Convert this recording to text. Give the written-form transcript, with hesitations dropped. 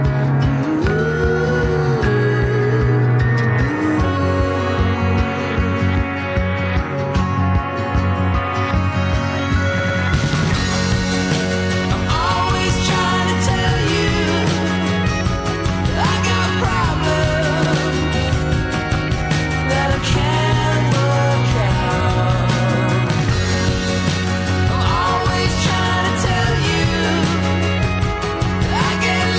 (no speech)